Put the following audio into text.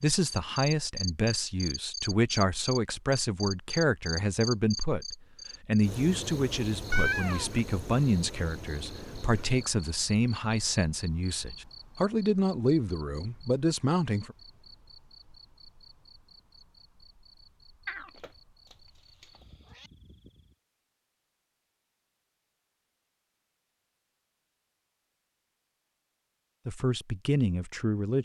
This is the highest and best use to which our so expressive word character has ever been put, and the use to which it is put when we speak of Bunyan's characters partakes of the same high sense and usage. Hartley did not leave the room, but dismounting from... the first beginning of true religion.